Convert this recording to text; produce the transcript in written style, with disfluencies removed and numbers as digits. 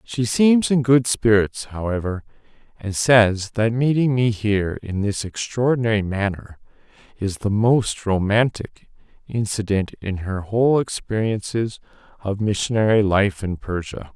She seems in good spirits, however, and says that meeting me here in this extraordinary manner is the most romantic incident in her whole experiences of missionary life in Persia.